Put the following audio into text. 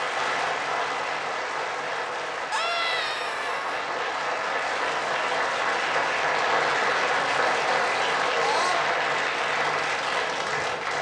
(no speech)